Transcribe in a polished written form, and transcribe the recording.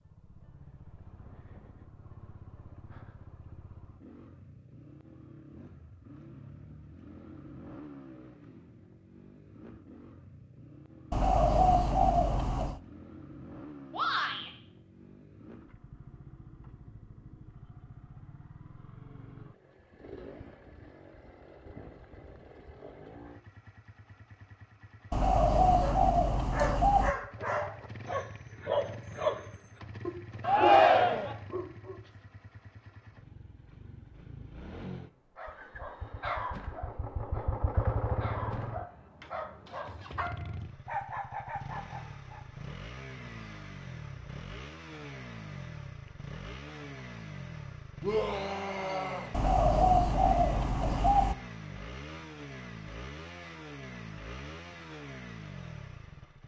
(no speech)